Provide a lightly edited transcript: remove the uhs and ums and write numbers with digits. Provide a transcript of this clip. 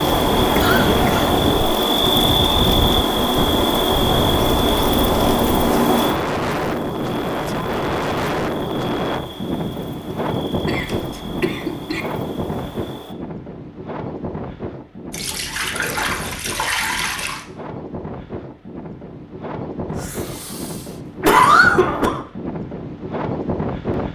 (no speech)